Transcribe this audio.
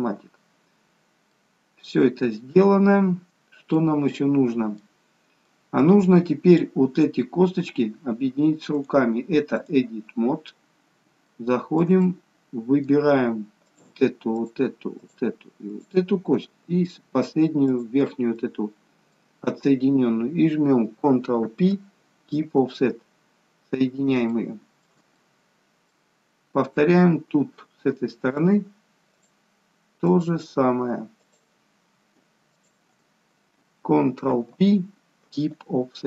автоматик. Все это сделано. Что нам еще нужно? А нужно теперь вот эти косточки объединить с руками. Это Edit Mode. Заходим, выбираем вот эту кость и последнюю верхнюю вот эту отсоединенную и жмем Ctrl-P, Keep Offset. Соединяем ее. Повторяем тут с этой стороны то же самое. Ctrl-P, Keep Offset.